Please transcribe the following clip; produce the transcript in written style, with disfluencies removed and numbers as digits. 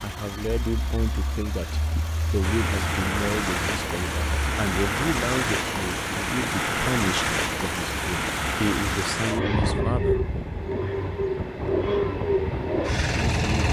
I have led him on to think that the will has been made in his favor, and when he now gets made, he will be punished for his sin. He is the son of his father.